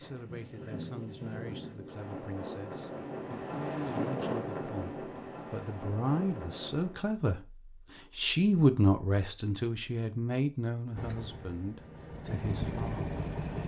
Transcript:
celebrated their son's marriage to the clever princess with unimaginable pomp. But the bride was so clever. She would not rest until she had made known her husband to his father.